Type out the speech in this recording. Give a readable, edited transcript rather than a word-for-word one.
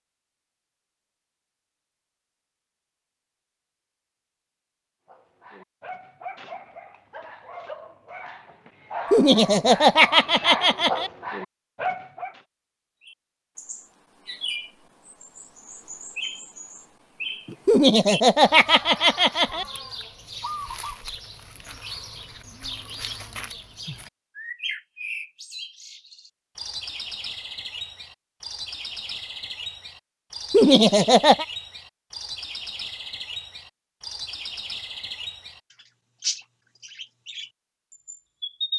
(no speech)